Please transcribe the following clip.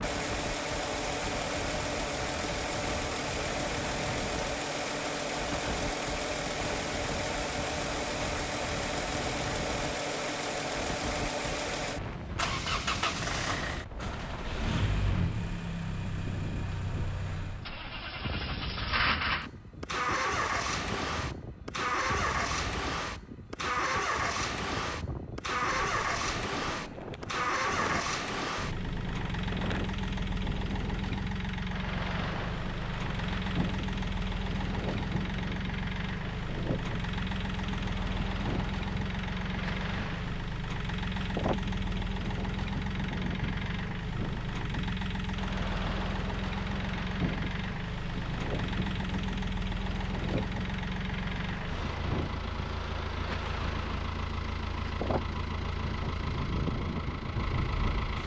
(no speech)